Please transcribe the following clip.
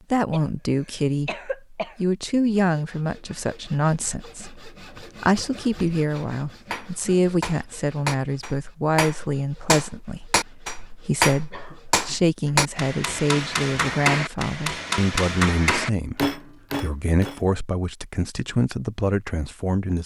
That won't do, Kitty. You are too young for much of such nonsense. I shall keep you here a while, and see if we cannot settle matters both wisely and pleasantly," he said, shaking his head as sagely as a grandfather. The blood remained the same. The organic force by which the constituents of the blood are transformed into